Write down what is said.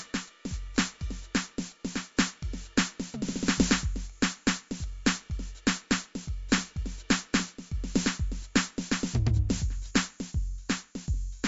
(no speech)